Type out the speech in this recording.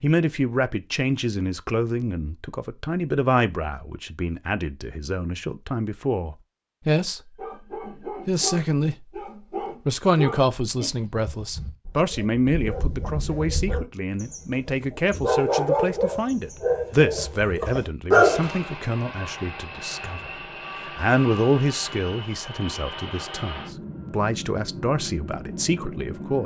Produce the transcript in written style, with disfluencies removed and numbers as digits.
He made a few rapid changes in his clothing, and took off a tiny bit of eyebrow which had been added to his own a short time before. Yes, secondly. Raskolnikov was listening breathless. Barsi may merely have put the cross away secretly, and it may take a careful search of the place to find it. This, very evidently, was something for Colonel Ashley to discover, and with all his skill he set himself to this task, obliged to ask Darcy about it, secretly, of course.